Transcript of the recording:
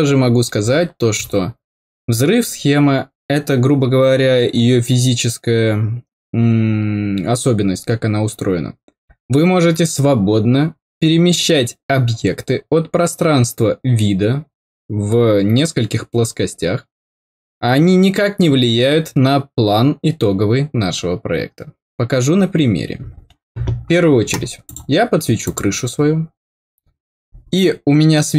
Также могу сказать то, что взрыв схема – это, грубо говоря, ее физическая особенность, как она устроена. Вы можете свободно перемещать объекты от пространства вида в нескольких плоскостях. Они никак не влияют на план итоговый нашего проекта. Покажу на примере. В первую очередь я подсвечу крышу свою. И у меня